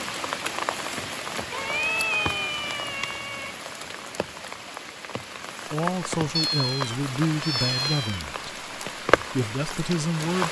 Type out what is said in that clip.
All social ills were due to bad government. If despotism were